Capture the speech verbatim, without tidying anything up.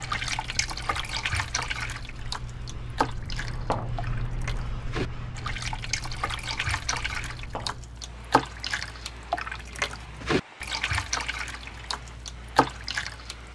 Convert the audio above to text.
(no speech)